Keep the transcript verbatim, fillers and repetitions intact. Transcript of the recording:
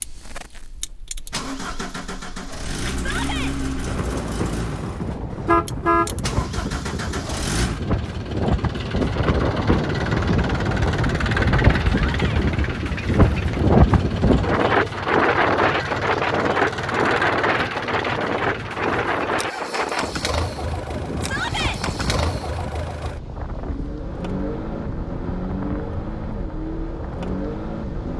(no speech)